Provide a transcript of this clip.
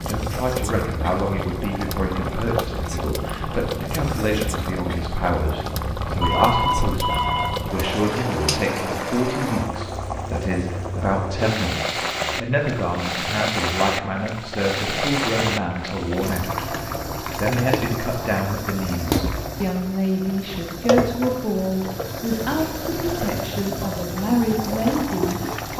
I've tried to reckon how long it would be before it converted to physical, but the calculations are beyond his powers. So we asked consultant to assure him it would take 40 weeks, that is, about 10 months. A nether garment had in like manner served a full-grown man till worn out. Then they had been cut down at the knees. The young lady should go to a ball without the protection of a married lady